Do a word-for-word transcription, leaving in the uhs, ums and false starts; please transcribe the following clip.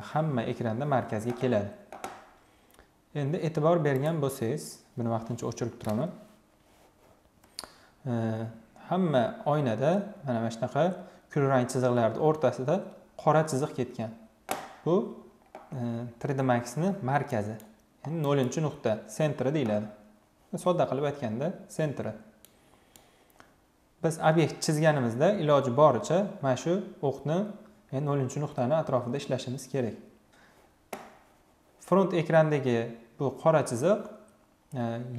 hamma ekranda markazga keladi. Endi e'tibor bergan bo'lsangiz, buni vaqtincha o'chirib turaman. Hamma oynada mana mana shunaqa kulrang chiziqlarning o'rtasida qora chiziq ketgan. Bu три D Max ni markazi. Ya'ni nollinchi nuqta, sentri deyiladi. Sodda qilib aytganda, sentri. Biz obyekt chizganimizda iloji boricha mana shu o'qni, ya'ni nollinchi nuqtani atrofida ishlashimiz kerak. Front ekrandagi bu qora chiziq